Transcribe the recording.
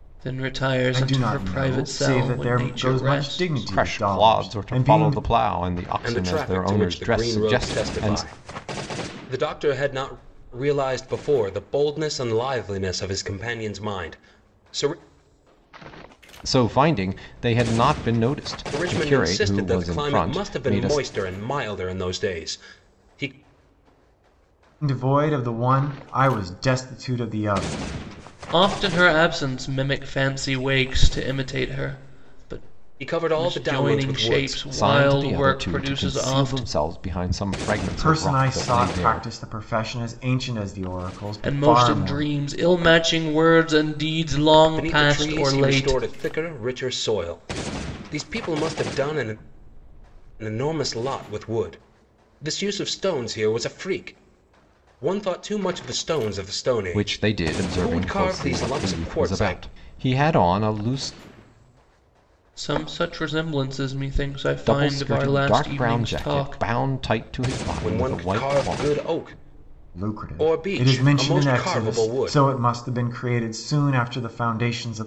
then retires into her private cell when nature rests. Crush clods or to follow the plow, and the oxen as their owners dress suggested. The doctor had not realized before the boldness and liveliness of his companion's mind. So finding they had not been noticed, the curate, insisted that the climate must have been moister and milder in those days. Devoid of the one, I was destitute of the other. Often her absence mimic fancy wakes to imitate her, but he covered all the joining shapes. Wild work produces often themselves behind some fragments. The person I sought practiced the profession as ancient as the oracles, but and most in dreams, ill-matching words and deeds long beneath past the trees, or late. He restored a thicker, richer soil. These people must have done an enormous lot with wood. This use of stones here was a freak. One thought too much of the stones of the Stone Age. Which they did, observing closely what the youth was about. He had on a loose... Some such resemblances, methinks, I find of our last dark brown jacket, talk. Bound tight to his body with a white cloth. Good oak. Lucrative. Or beech, it is mentioned in Exodus, wood. So it must have been created soon after the foundations of